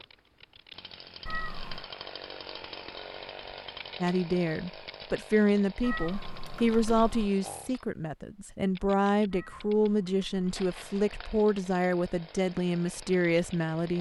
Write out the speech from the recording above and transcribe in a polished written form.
That he dared, but fearing the people, he resolved to use secret methods and bribed a cruel magician to afflict poor Desire with a deadly and mysterious malady.